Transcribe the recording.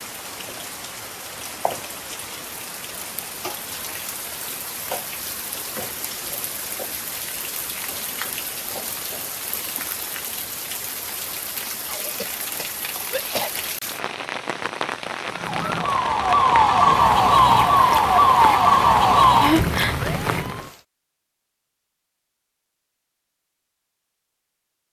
(no speech)